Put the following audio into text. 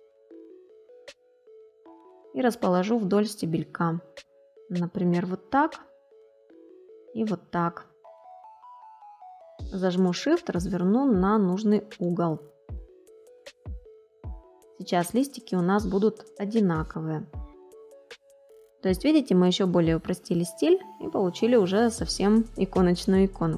И расположу вдоль стебелька. Например, вот так и вот так. Зажму Shift, разверну на нужный угол. Сейчас листики у нас будут одинаковые. То есть, видите, мы еще более упростили стиль и получили уже совсем иконочную иконку.